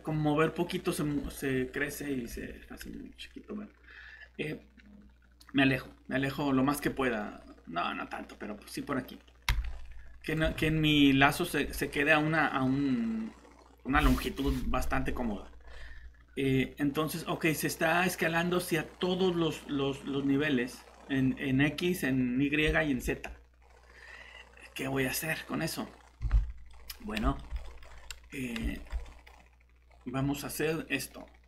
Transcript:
como mover poquito se crece y se hace muy chiquito. Bueno, me alejo lo más que pueda. No tanto, pero pues sí por aquí. Que en mi lazo se quede a una longitud bastante cómoda. Entonces, ok, se está escalando hacia todos los niveles. En X, en Y y en Z. ¿Qué voy a hacer con eso? Bueno, vamos a hacer esto.